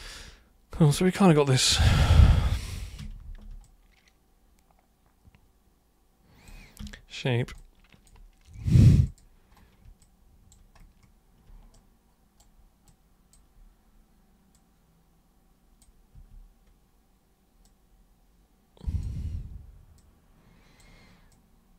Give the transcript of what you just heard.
Cool, so we kind of got this. Shape.